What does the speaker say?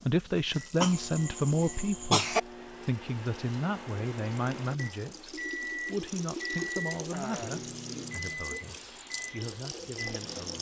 and if they should then send for more people, thinking that in that way they might manage it, would he not think them all the madder? You have not given him a